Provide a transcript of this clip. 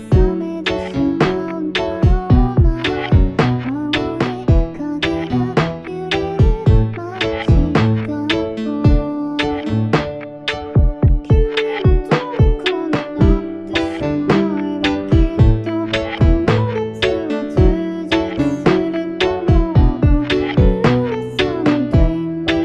(no speech)